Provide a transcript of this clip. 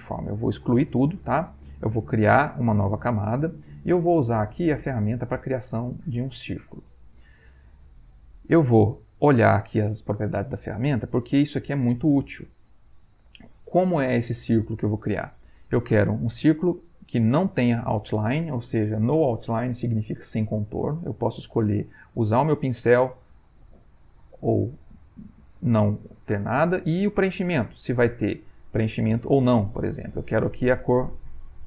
Eu vou excluir tudo, tá? Eu vou criar uma nova camada e eu vou usar aqui a ferramenta para a criação de um círculo. Eu vou olhar aqui as propriedades da ferramenta porque isso aqui é muito útil. Como é esse círculo que eu vou criar? Eu quero um círculo que não tenha outline, ou seja, no outline significa sem contorno. Eu posso escolher usar o meu pincel ou não ter nada. E o preenchimento, se vai ter preenchimento ou não, por exemplo. Eu quero aqui a cor